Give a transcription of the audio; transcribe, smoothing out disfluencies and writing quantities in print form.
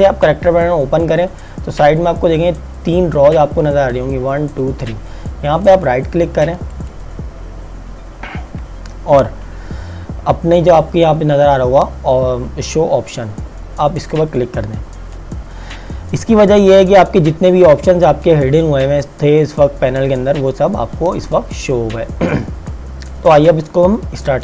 आप character panel open करें तो साइड में आपको देखेंगे 3 ड्रॉज आपको नज़र आ रही होंगी, 1 2 3। यहाँ पे आप राइट क्लिक करें और अपने जो आपके यहाँ पे नज़र आ रहा होगा और शो ऑप्शन, आप इसके ऊपर क्लिक कर दें। इसकी वजह यह है कि आपके जितने भी ऑप्शंस आपके हिडन हुए थे इस वक्त पैनल के अंदर, वो सब आपको इस वक्त शो हो गए। तो आइए अब इसको हम स्टार्ट